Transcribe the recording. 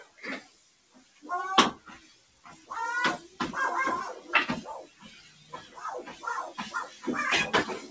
(no speech)